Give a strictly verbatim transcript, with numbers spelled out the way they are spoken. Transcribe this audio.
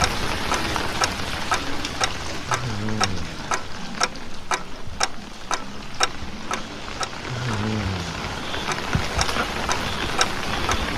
(no speech)